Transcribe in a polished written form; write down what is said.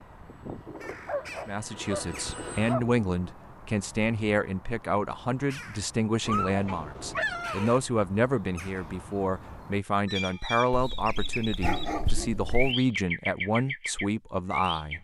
Massachusetts, and New England can stand here and pick out 100 distinguishing landmarks, and those who have never been here before may find an unparalleled opportunity to see the whole region at one sweep of the eye.